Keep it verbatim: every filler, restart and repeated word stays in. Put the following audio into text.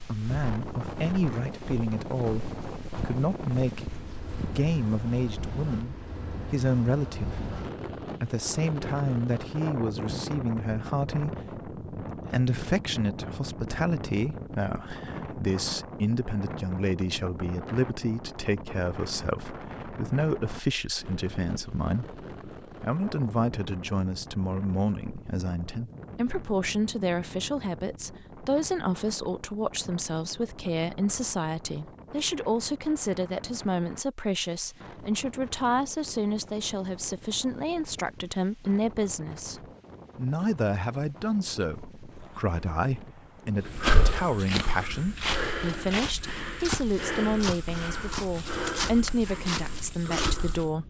A man of any right feeling at all could not make game of an aged woman, his own relative, at the same time that he was receiving her hearty and affectionate hospitality. Now, this independent young lady shall be at liberty to take care of herself, with no officious interference of mine. I will not invite her to join us to-morrow morning, as I intend. In proportion to their official habits, those in office ought to watch themselves with care in society. They should also consider that his moments are precious, and should retire so soon as they shall have sufficiently instructed him in their business. Neither have I done so, cried I, in a towering passion. When finished, he salutes them on leaving as before, and never conducts them back to the door.